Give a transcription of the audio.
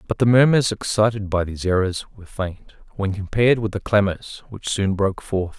But the murmurs excited by these errors were faint, when compared with the clamours which soon broke forth